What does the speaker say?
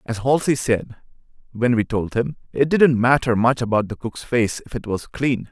As Halsey said, when we told him, it didn't matter much about the cook's face if it was clean.